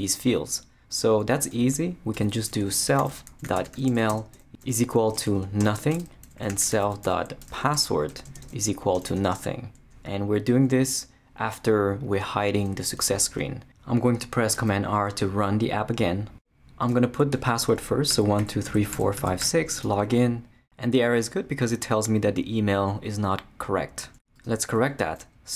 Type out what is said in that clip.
these fields. So that's easy. We can just do self.email is equal to nothing and self.password is equal to nothing. And we're doing this after we're hiding the success screen. I'm going to press Command R to run the app again. I'm going to put the password first, so 1, 2, 3, 4, 5, 6, log in. And the error is good because it tells me that the email is not correct. Let's correct that.